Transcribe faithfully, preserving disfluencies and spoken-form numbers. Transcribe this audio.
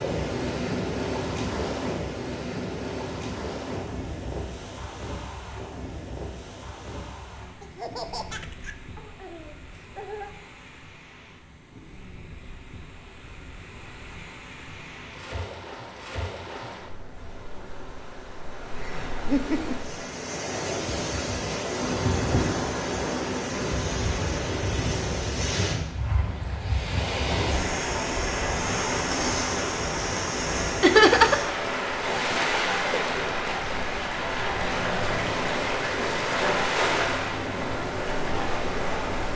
(no speech)